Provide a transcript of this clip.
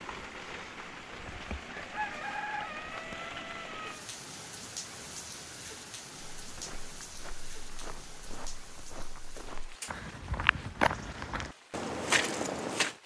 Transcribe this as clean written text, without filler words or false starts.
(no speech)